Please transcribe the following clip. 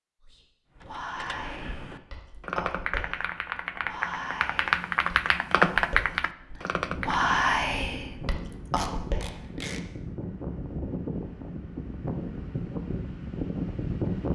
(no speech)